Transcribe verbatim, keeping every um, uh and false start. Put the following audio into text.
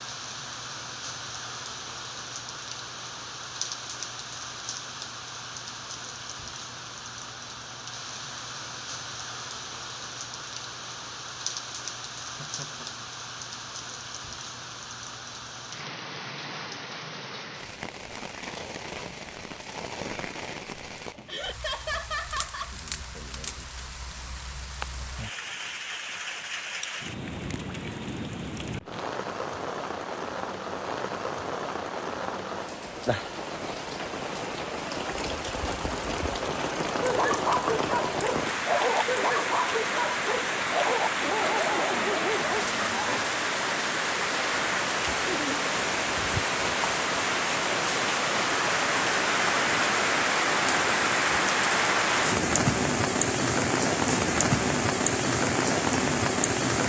(no speech)